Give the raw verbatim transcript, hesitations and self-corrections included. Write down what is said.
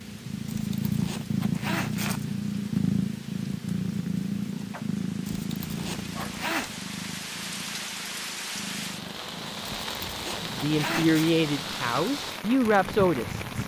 The infuriated cows? You rhapsodists.